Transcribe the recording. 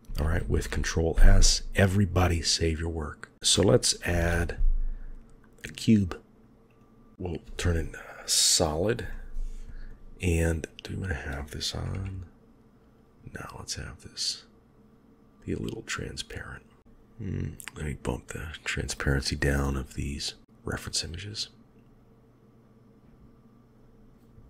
All right, with Control S, everybody save your work. So let's add a cube. We'll turn it solid. And do we want to have this on? No, let's have this be a little transparent. Let me bump the transparency down of these reference images.